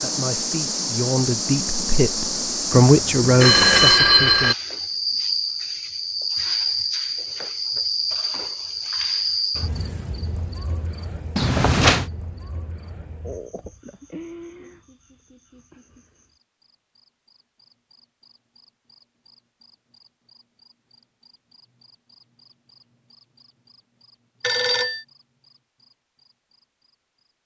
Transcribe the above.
At my feet yawned a deep pit, from which arose a suffocating...